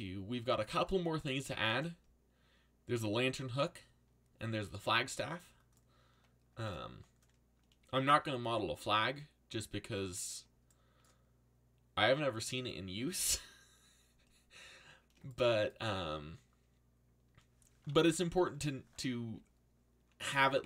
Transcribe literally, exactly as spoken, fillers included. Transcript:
We've got a couple more things to add. There's a lantern hook, and there's the flagstaff. Um, I'm not going to model a flag, just because I haven't ever seen it in use. but um, but it's important to to have it